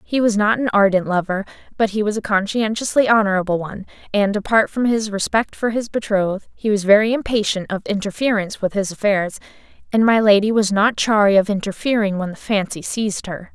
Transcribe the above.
He was not an ardent lover, but he was a conscientiously honorable one, and apart from his respect for his betrothed, he was very impatient of interference with his affairs, and my lady was not chary of interfering when the fancy seized her.